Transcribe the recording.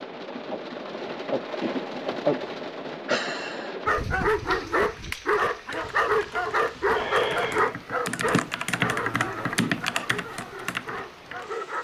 (no speech)